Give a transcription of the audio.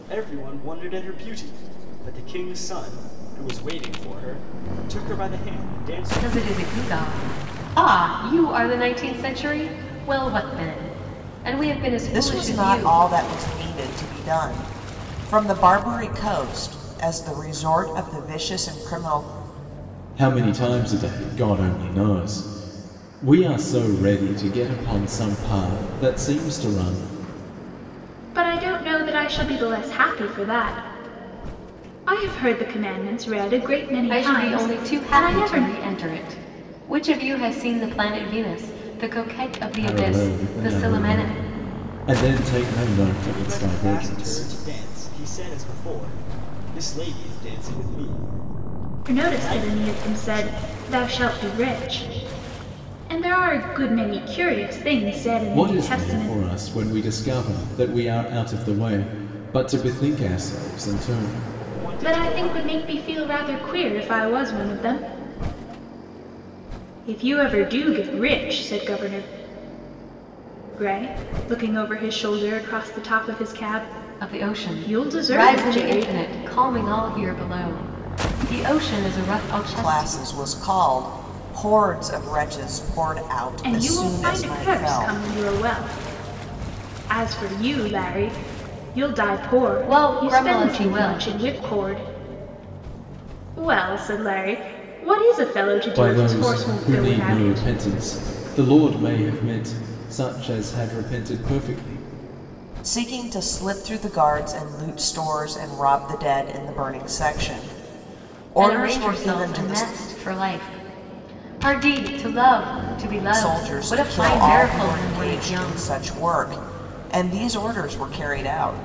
Everyone wondered at her beauty, but the king's son, who was waiting for her, took her by the hand and danced. Because it is a gewgaw. Ah, you are the 19th century? Well, what then? And we have been as foolish as you. This was not all that was needed to be done. From the Barbary Coast, as the resort of the vicious and criminal... How many times a day, God only knows. We are so ready to get upon some path that seems to run. But I don't know that I shall be the less happy for that. I have heard the commandments read a great many times. I shall be only too happy to re-enter it. Which of you has seen the planet Venus, the coquette of the abyss, the Sillamene? And then take no note of its divergence. He said as before, this lady is dancing with me. I noticed that Aeneas said, "Thou shalt be rich." And there are a good many curious things said in the New Testament. What is for us when we discover that we are out of the way, but to bethink ourselves and turn? That I think would make me feel rather queer if I was one of them. If you ever do get rich, said Governor Gray, looking over his shoulder across the top of his cab, of the ocean, you'll deserve it, Rise in the infinite, calming all here below. The ocean is a rough Alceste. Classes was called. Hordes of wretches poured out and as soon as night fell. And you will find a curse come when you are well. As for you, Larry, you'll die poor. Well, you spend too much in whipcord. Well, said Larry, what is a fellow to do if his horse won't go without no repentance? The Lord may have meant such as had repented perfectly. Seeking to slip through the guards and loot stores and rob the dead in the burning section. Orders were given to the for life. Our deed to love, to be loved. Soldiers to kill all who were engaged in such work, and these orders were carried out.